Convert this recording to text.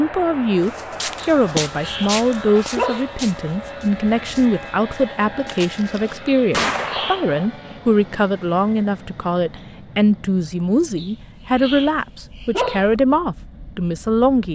temper of youth, curable by small doses of repentance in connection with outward applications of experience. Byron, who recovered long enough to call it entuzimuzi, had a relapse which carried him off to Missolonghi.